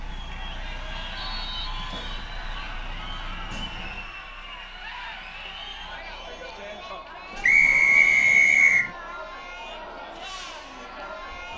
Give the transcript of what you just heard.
(no speech)